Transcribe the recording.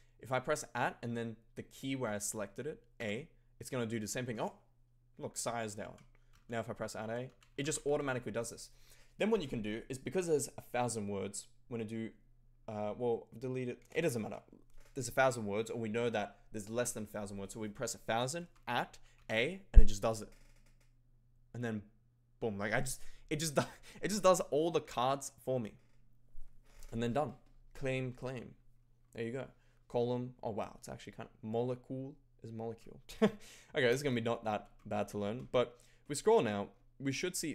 If I press at and then the key where I selected it, A, it's going to do the same thing. Oh, look, Sai is down. Now if I press at A, it just automatically does this. Then what you can do is, because there's 1,000 words, when I do, well, delete it, it doesn't matter. There's 1,000 words, or we know that there's less than 1,000 words. So we press 1,000 at A, and it just does it. And then boom, like it just does all the cards for me. And then done. Claim. There you go. Column. Oh wow, it's actually kind of molecule is molecule. Okay, this is gonna be not that bad to learn, but we scroll now, we should see